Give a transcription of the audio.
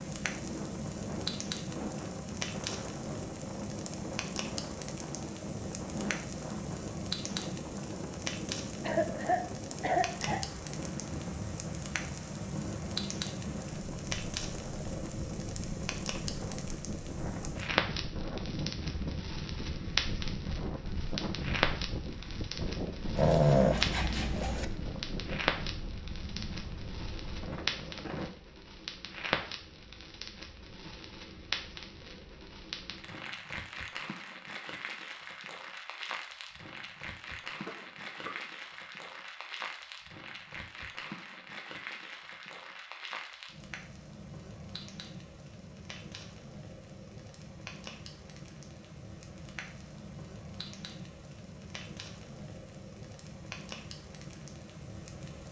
(no speech)